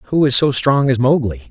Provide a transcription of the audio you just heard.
Who is so strong as Mowgli?